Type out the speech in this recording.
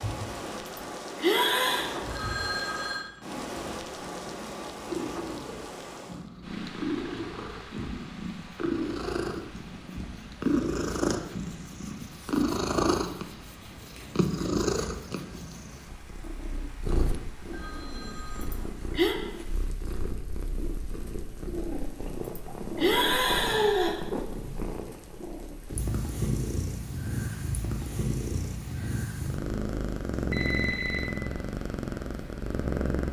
(no speech)